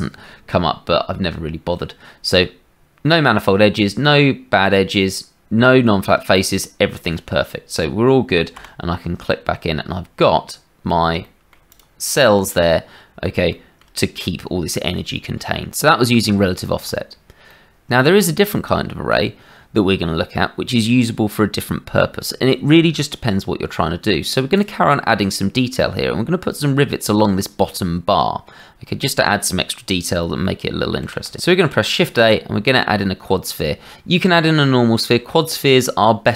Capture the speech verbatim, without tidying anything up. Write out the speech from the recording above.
hasn't come up, but I've never really bothered. So no manifold edges, no bad edges, no non-flat faces, everything's perfect. So we're all good, and I can click back in, and I've got my cells there, okay, to keep all this energy contained. So that was using relative offset. Now there is a different kind of array that we're going to look at, which is usable for a different purpose, and it really just depends what you're trying to do. So we're going to carry on adding some detail here, and we're going to put some rivets along this bottom bar, okay, just to add some extra detail and make it a little interesting. So we're going to press Shift A, and we're going to add in a quad sphere. You can add in a normal sphere. Quad spheres are better